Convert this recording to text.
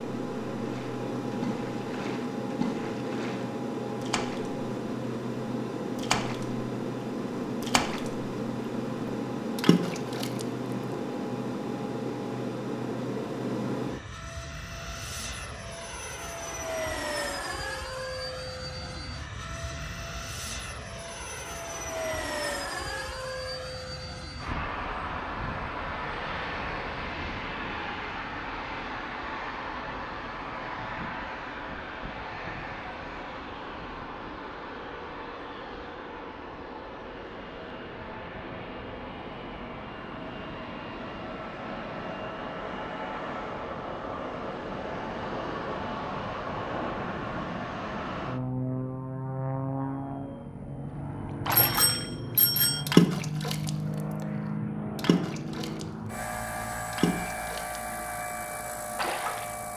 (no speech)